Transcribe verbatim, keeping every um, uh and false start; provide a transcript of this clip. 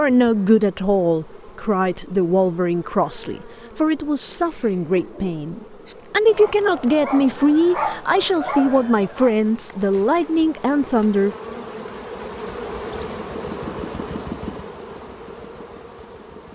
"You're no good at all," cried the Wolverine crossly, for it was suffering great pain. "And if you cannot get me free, I shall see what my friends, the lightning and thunder,